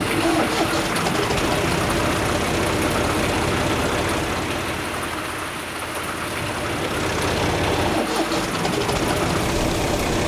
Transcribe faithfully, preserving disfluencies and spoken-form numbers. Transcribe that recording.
(no speech)